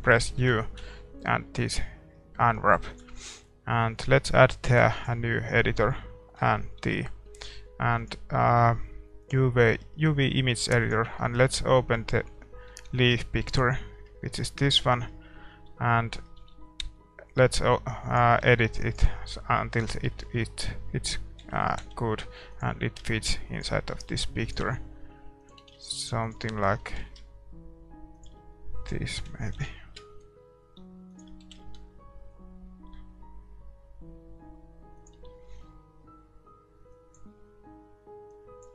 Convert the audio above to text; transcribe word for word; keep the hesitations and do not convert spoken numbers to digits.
press U and this unwrap. And let's add there a new editor and the and uh, U V U V image editor, and let's open the leaf picture, which is this one, and let's uh, edit it until it it it's uh, good and it fits inside of this picture, something like this maybe.